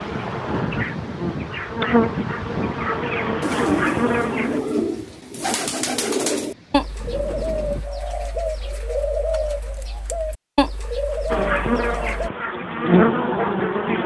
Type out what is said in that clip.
(no speech)